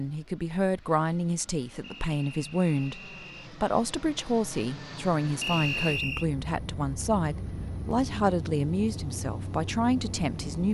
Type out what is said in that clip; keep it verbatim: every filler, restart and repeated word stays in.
He could be heard grinding his teeth at the pain of his wound. But Osterbridge Hawsey, throwing his fine coat and plumed hat to one side, light-heartedly amused himself by trying to tempt his new